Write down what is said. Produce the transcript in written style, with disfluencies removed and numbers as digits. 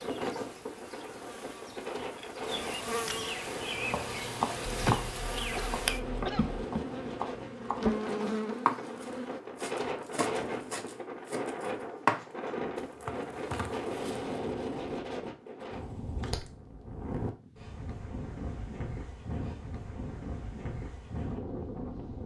(no speech)